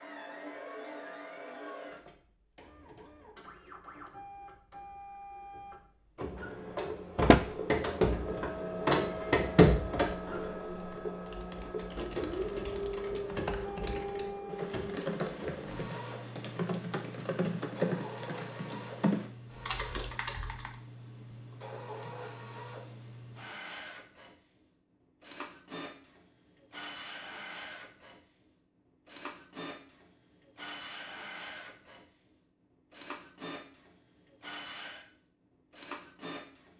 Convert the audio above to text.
(no speech)